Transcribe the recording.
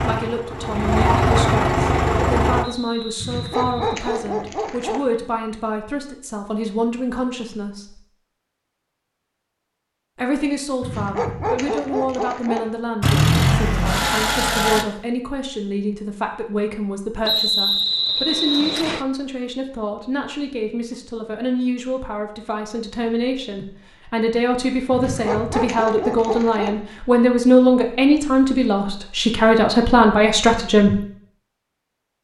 Maggie looked at Tom in mute distress. Her father's mind was so far off the present, which would, by and by, thrust itself on his wandering consciousness. "Everything is sold, father, but we don't know all about the mill and the land," said Tom, anxious to ward off any question leading to the fact that Wakem was the purchaser. But this unusual concentration of thought naturally gave Mrs. Tulliver an unusual power of device and determination, and a day or two before the sale, to be held at the Golden Lion, when there was no longer any time to be lost, she carried out her plan by a stratagem.